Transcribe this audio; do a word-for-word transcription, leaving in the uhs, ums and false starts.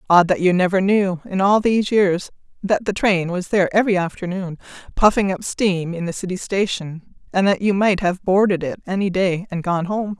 Odd that you never knew, in all these years, that the train was there every afternoon, puffing up steam in the city station, and that you might have boarded it any day and gone home.